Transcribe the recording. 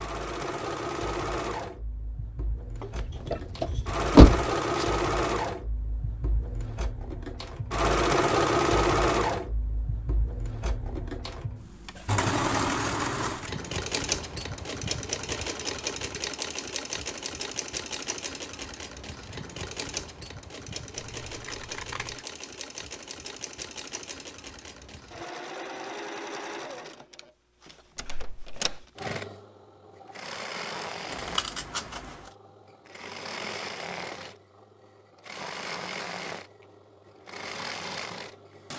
(no speech)